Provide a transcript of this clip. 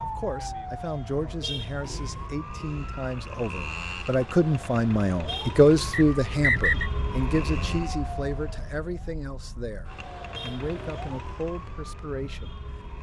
Of course, I found George's and Harris's 18 times over, but I couldn't find my own. It goes through the hamper and gives a cheesy flavor to everything else there. And wake up in a cold perspiration